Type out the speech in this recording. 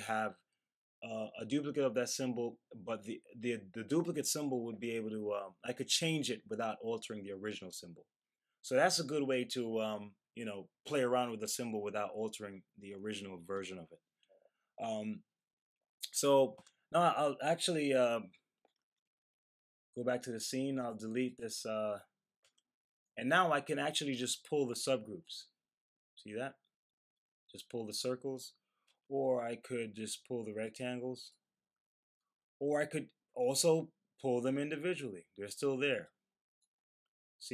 have a duplicate of that symbol, but the duplicate symbol would be able to, I could change it without altering the original symbol. So that's a good way to, you know, play around with the symbol without altering the original version of it. So now I'll actually go back to the scene. I'll delete this, and now I can actually just pull the subgroups. See that? Just pull the circles, or I could just pull the rectangles, or I could also pull them individually. They're still there.